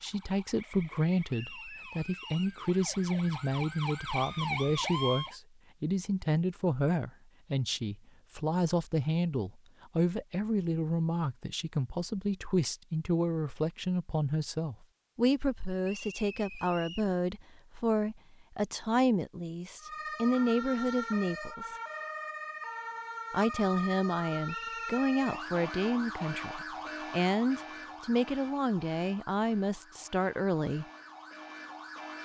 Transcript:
She takes it for granted that if any criticism is made in the department where she works, it is intended for her, and she flies off the handle over every little remark that she can possibly twist into a reflection upon herself. We propose to take up our abode, for a time at least, in the neighborhood of Naples. I tell him I am going out for a day in the country, and to make it a long day, I must start early.